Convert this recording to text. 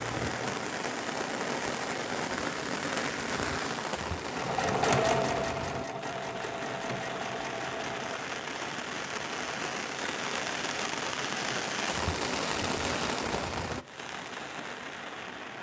(no speech)